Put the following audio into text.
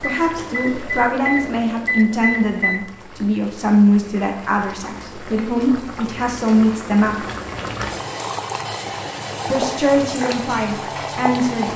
Perhaps too, Providence may have intended them to be of some use to that other sex, with whom it has so mixed them up. There's charity in pride, answered